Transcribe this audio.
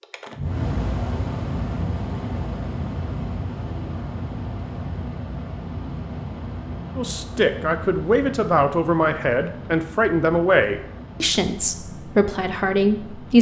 A stick, I could wave it about over my head and frighten them away. Patience, replied Harding.